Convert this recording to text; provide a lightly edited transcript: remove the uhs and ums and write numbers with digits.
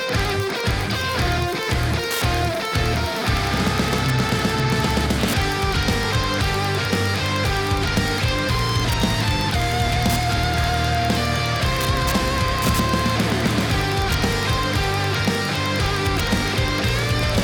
(no speech)